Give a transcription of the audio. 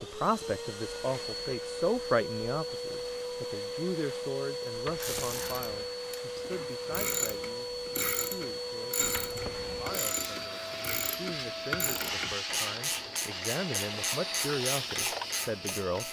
The prospect of this awful fate so frightened the officers that they drew their swords and rushed upon Files, who stood beside Shaggy, with tears flowing. Files, seeing the stranger for the first time, examined him with much curiosity. Said the girl,